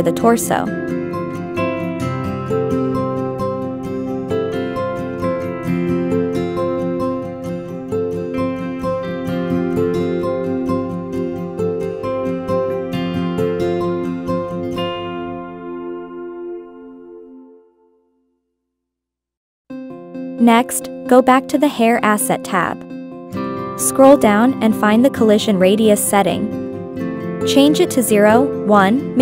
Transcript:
the torso. Next, go back to the Hair Asset tab. Scroll down and find the collision radius setting. Change it to 0, 1,